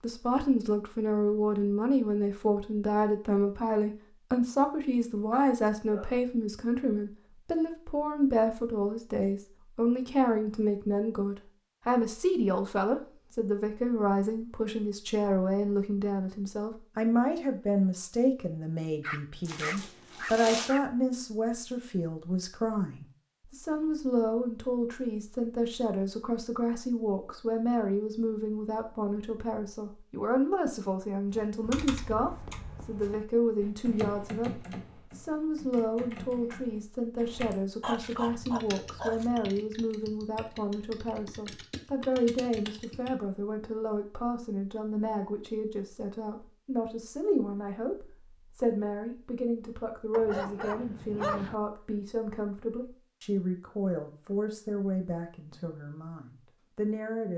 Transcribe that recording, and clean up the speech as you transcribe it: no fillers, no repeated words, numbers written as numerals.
The Spartans looked for no reward in money when they fought and died at Thermopylae, and Socrates the wise asked no pay from his countrymen, but lived poor and barefoot all his days, only caring to make men good. "I am a seedy old fellow," said the vicar, rising, pushing his chair away and looking down at himself. "I might have been mistaken," the maid repeated, "but I thought Miss Westerfield was crying." The sun was low, and tall trees sent their shadows across the grassy walks where Mary was moving without bonnet or parasol. "You are unmerciful, young gentleman, Miss Garth," said the vicar within 2 yards of her. The sun was low, and tall trees sent their shadows across the grassy walks where Mary was moving without bonnet or parasol. That very day Mr. Fairbrother went to Lowick Parsonage on the nag which he had just set out. "Not a silly one, I hope," said Mary, beginning to pluck the roses again and feeling her heart beat uncomfortably. She recoiled, forced their way back into her mind. The narrative